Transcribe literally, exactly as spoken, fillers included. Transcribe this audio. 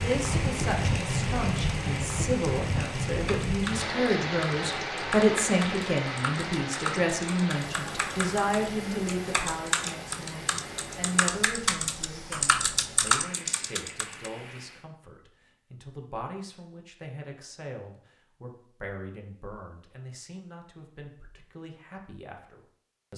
This was such an astonishingly civil answer that Beauty's courage rose, but it sank again when the beast, addressing the merchant, desired him to leave the palace next morning and never return to it again. They were in a state of dull discomfort until the bodies from which they had exhaled were buried and burned, and they seemed not to have been particularly happy afterward.